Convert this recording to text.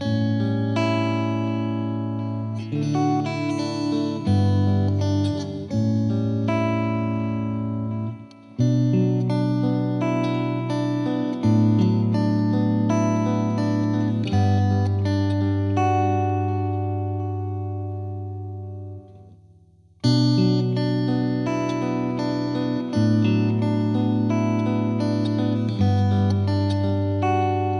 (no speech)